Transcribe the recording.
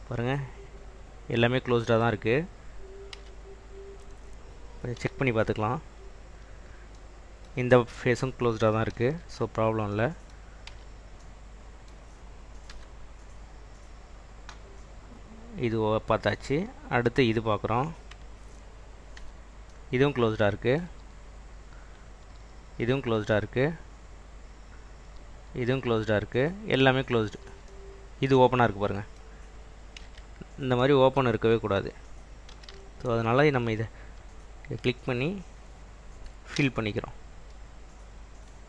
பாருங்கள், எல்லாமே க்ளோஸ்டாக தான் இருக்குது. கொஞ்சம் செக் பண்ணி பார்த்துக்கலாம். இந்த ஃபேஸும் க்ளோஸ்டாக தான் இருக்குது, ஸோ ப்ராப்ளம் இல்லை. இது பார்த்தாச்சு. அடுத்து இது பார்க்குறோம். இதுவும் க்ளோஸ்டாக இருக்குது, இதுவும் க்ளோஸ்டாக இருக்குது, இதுவும் க்ளோஸ்டாக இருக்குது, எல்லாமே க்ளோஸ்டு. இது ஓப்பனாக இருக்குது பாருங்கள். இந்த மாதிரி ஓப்பன் இருக்கவே கூடாது. ஸோ அதனால் நம்ம இதை கிளிக் பண்ணி ஃபில் பண்ணிக்கிறோம்.